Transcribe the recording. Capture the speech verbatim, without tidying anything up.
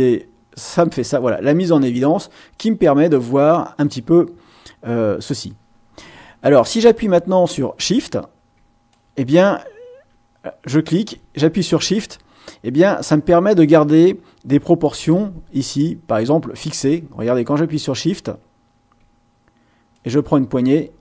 Et ça me fait ça, voilà, la mise en évidence qui me permet de voir un petit peu euh, ceci. Alors, si j'appuie maintenant sur Shift, eh bien, je clique, j'appuie sur Shift, eh bien, ça me permet de garder des proportions ici, par exemple, fixées. Regardez, quand j'appuie sur Shift, et je prends une poignée,